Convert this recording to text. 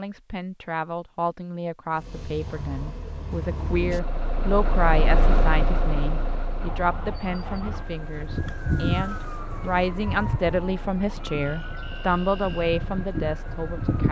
Darling's pen travelled haltingly across the paper then, with a queer, low cry as he signed his name. He dropped the pen from his fingers, and, rising unsteadily from his chair, stumbled away from the desk towards the